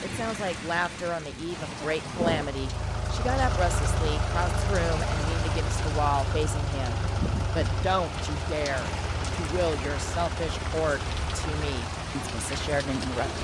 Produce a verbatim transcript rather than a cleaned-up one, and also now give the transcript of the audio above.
It sounds like laughter on the eve of great calamity. She got up restlessly, crossed the room, and leaned against the wall, facing him. But don't you dare to will your selfish hoard to me. Mister Sheridan interrupted.